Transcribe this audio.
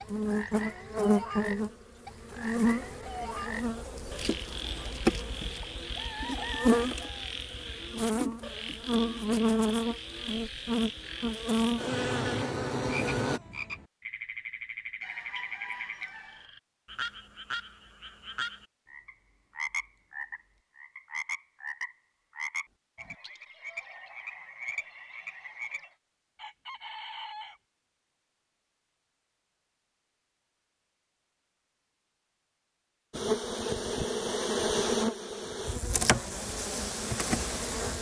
(no speech)